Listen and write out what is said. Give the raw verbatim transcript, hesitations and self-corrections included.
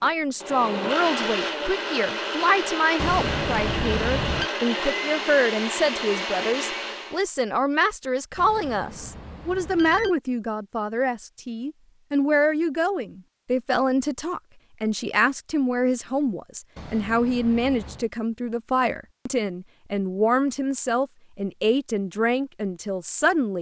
Iron-strong, world's weight, Quick-Ear, fly to my help, cried Peter. And Quick-Ear heard and said to his brothers, Listen, our master is calling us. What is the matter with you, godfather? Asked he. And where are you going? They fell into talk, and she asked him where his home was, and how he had managed to come through the fire. In and warmed himself, and ate and drank until suddenly